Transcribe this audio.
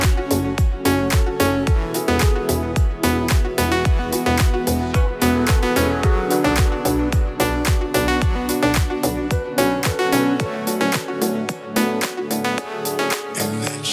(no speech)